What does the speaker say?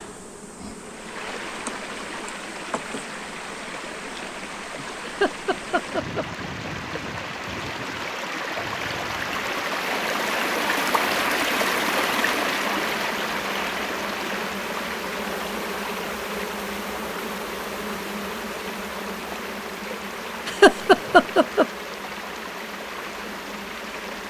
(no speech)